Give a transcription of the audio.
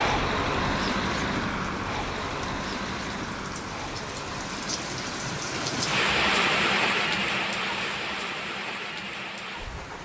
(no speech)